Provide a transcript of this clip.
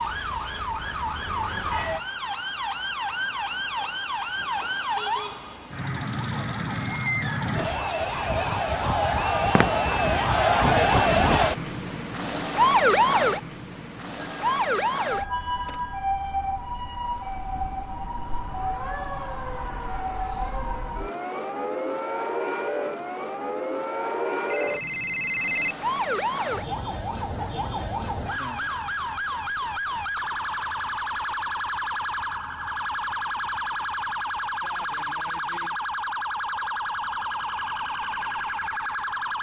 (no speech)